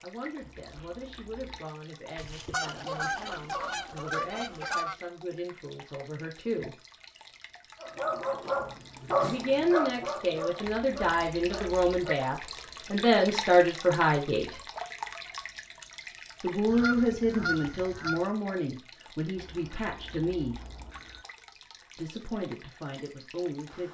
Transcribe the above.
I wondered then whether she would have gone if Agnes had not been in town, and whether Agnes had some good influence over her too. We began the next day with another dive into the Roman bath, and then started for Highgate. The Boolooroo has hidden him until tomorrow morning, when he's to be patched to me. Disappointed to find it was only 50